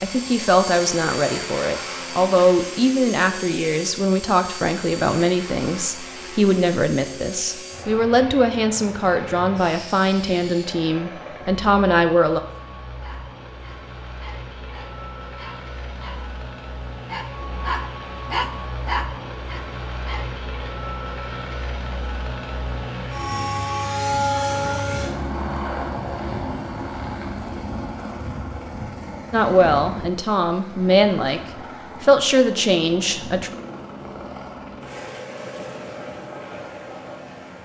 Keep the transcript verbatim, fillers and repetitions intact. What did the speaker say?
I think he felt I was not ready for it, although even in after years, when we talked frankly about many things, he would never admit this. We were led to a handsome cart drawn by a fine tandem team, and Tom and I were alone. Not well, and Tom, man-like, felt sure the change, a tr